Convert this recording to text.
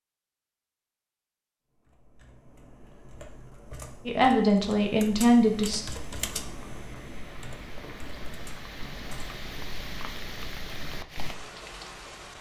You evidently intended to...